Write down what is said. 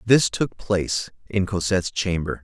This took place in Cosette's chamber.